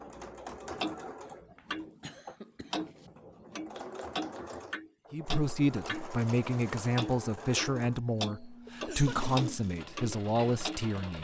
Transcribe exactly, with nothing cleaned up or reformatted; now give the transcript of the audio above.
He proceeded, by making examples of Fisher and Moore, to consummate his lawless tyranny.